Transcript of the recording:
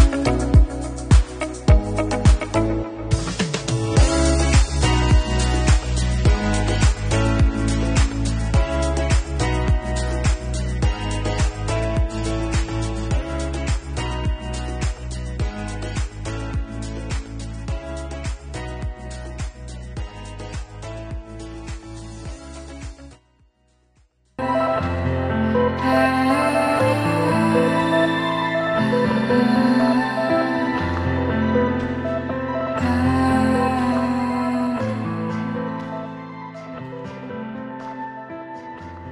(no speech)